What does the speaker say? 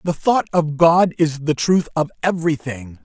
The thought of God is the truth of everything.